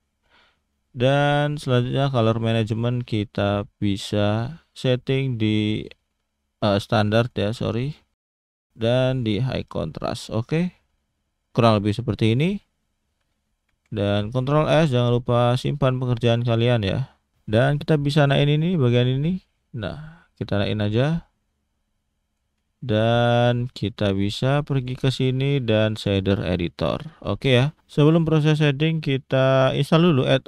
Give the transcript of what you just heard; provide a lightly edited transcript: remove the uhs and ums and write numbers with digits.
Dan selanjutnya color management kita bisa setting di standar ya, dan di high contrast. Oke. Kurang lebih seperti ini. Dan Ctrl S, jangan lupa simpan pekerjaan kalian ya. Dan kita bisa naikin ini bagian ini. Nah, kita naikin aja. Dan kita bisa pergi ke sini dan shader editor. Oke ya. Sebelum proses shading kita install dulu